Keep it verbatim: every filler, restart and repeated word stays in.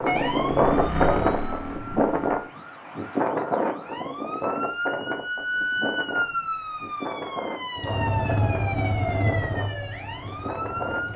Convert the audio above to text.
(no speech)